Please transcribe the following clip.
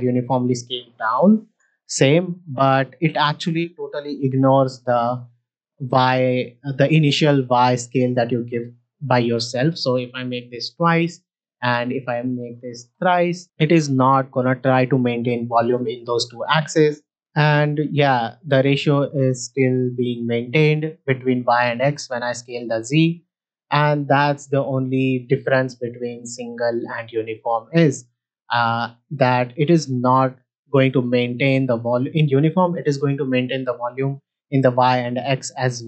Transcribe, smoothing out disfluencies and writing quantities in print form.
uniformly scaled down same, but it actually totally ignores the initial y scale that you give by yourself. So if I make this twice and if I make this thrice, it is not gonna try to maintain volume in those two axes. And yeah, the ratio is still being maintained between y and x when I scale the z, and that's the only difference between single and uniform is that it is not going to maintain the volume in uniform. It is going to maintain the volume in the y and x as